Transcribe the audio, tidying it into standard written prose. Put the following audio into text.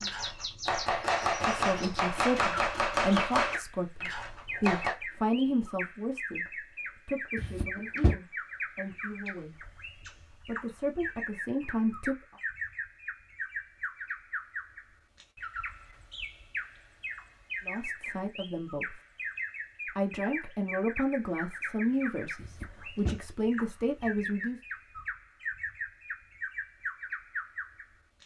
He fell into a circle and fought the scorpion, who, finding himself worsted, took the shape of an eagle and flew away. But the serpent at the same time took lost sight of them both. I drank and wrote upon the glass some new verses, which explained the state I was reduced